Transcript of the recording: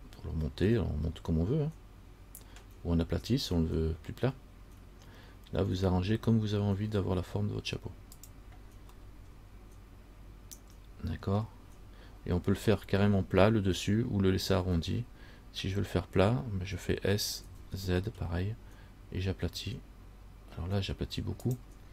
Pour le remonter, on monte comme on veut. Hein. Ou on aplatit si on le veut plus plat. Là, vous arrangez comme vous avez envie d'avoir la forme de votre chapeau. D'accord. Et on peut le faire carrément plat, le dessus, ou le laisser arrondi. Si je veux le faire plat, je fais S, Z, pareil, et j'aplatis. Alors là, j'aplatis beaucoup.